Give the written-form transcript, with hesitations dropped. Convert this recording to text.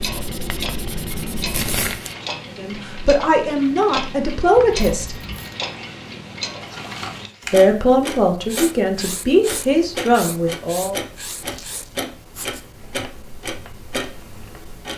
But I am not a diplomatist. Thereupon Walter began to beat his drum with all